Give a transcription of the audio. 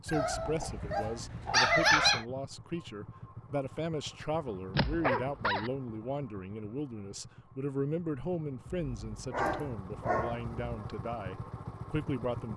So expressive it was of a hopeless and lost creature that a famished traveler, wearied out by lonely wandering in a wilderness, would have remembered home and friends in such a tone before lying down to die. Quickly brought them